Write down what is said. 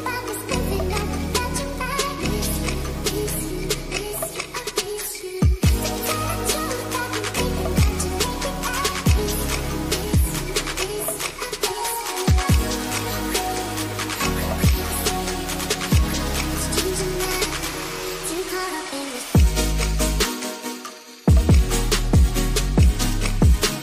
(no speech)